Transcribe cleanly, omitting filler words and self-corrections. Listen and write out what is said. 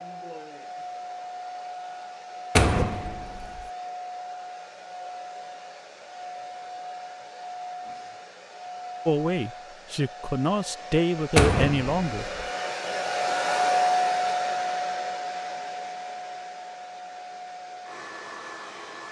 Oh wait, she could not stay with her any longer.